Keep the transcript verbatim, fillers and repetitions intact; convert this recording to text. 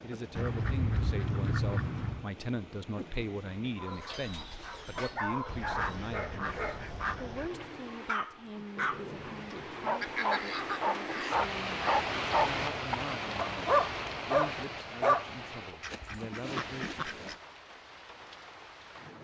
It is a terrible thing to say to oneself, my tenant does not pay what I need and expend, but what the increase of a naira can make. The worst thing about him is a kind of half-hearted self-esteem. Women's lips are rich in trouble, and their love is very